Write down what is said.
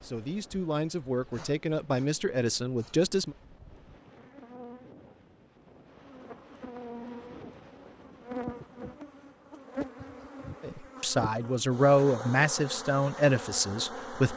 So these 2 lines of work were taken up by Mr. Edison with just as much. Side was a row of massive stone edifices with